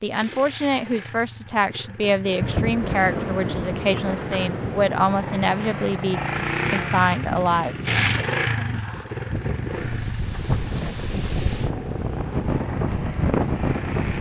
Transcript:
The unfortunate whose first attack should be of the extreme character which is occasionally seen would almost inevitably be consigned alive to the tomb.